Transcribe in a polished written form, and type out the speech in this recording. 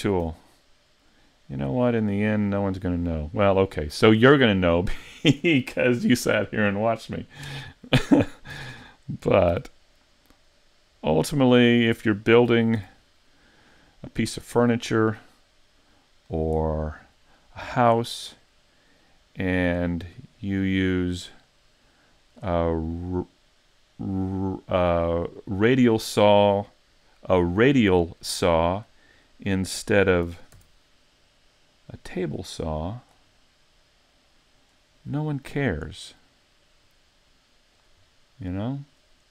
tool. You know what? In the end, no one's going to know. Well, okay. So you're going to know because you sat here and watched me. But ultimately, if you're building a piece of furniture or a house and you use a radial saw instead of a table saw, no one cares, you know?